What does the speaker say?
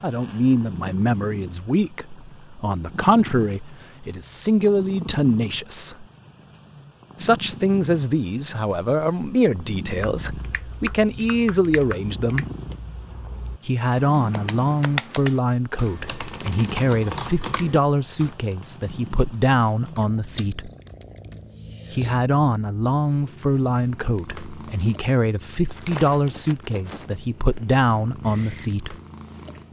I don't mean that my memory is weak. On the contrary, it is singularly tenacious. Such things as these, however, are mere details. We can easily arrange them. He had on a long fur-lined coat, and he carried a $50 suitcase that he put down on the seat. He had on a long fur-lined coat, and he carried a $50 suitcase that he put down on the seat.